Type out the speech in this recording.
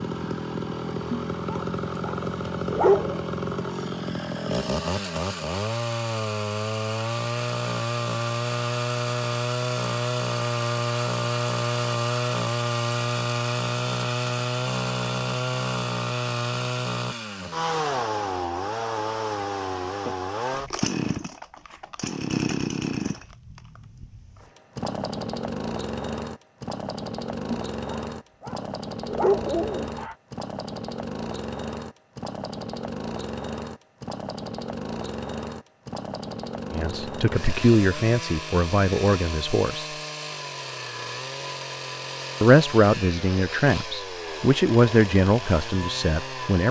Took a peculiar fancy for a vital organ of his horse. The rest were out visiting their traps, which it was their general custom to set whenever